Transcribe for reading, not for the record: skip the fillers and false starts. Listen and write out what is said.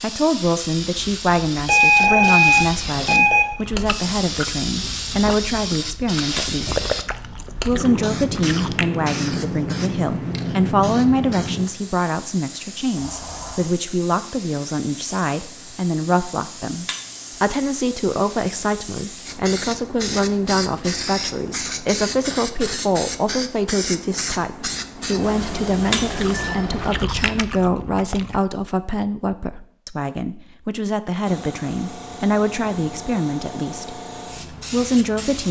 I told Wilson, the chief wagon master, to bring on his mess wagon, which was at the head of the train, and I would try the experiment at least. Wilson drove the team and wagon to the brink of the hill, and following my directions he brought out some extra chains, with which we locked the wheels on each side, and then rough-locked them. A tendency to over-excitement and the consequent running down of his batteries is a physical pitfall often fatal to this type. He went to the mantelpiece and took up the China girl rising out of a pen wiper wagon, which was at the head of the train, and I would try the experiment at least. Wilson drove the team